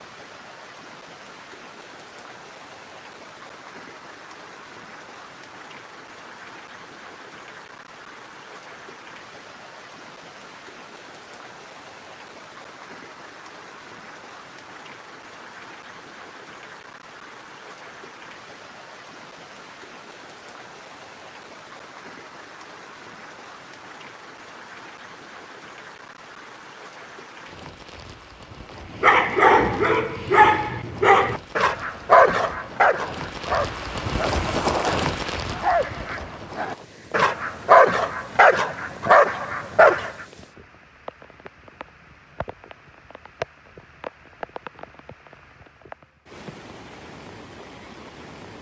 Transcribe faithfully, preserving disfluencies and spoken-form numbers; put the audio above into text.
(no speech)